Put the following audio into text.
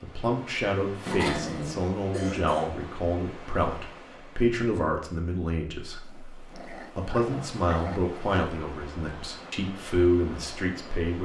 The plump-shadowed face of Sonal Ujal recalled Prout, patron of arts in the Middle Ages. A pleasant smile broke quietly over his lips. Cheap food and the streets paved with